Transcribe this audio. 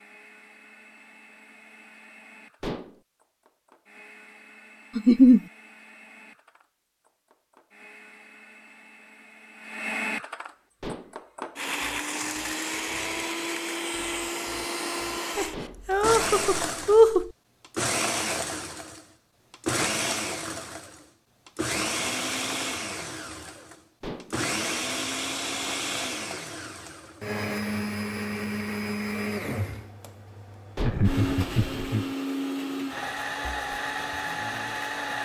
(no speech)